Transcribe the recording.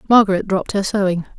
Margaret dropped her sewing.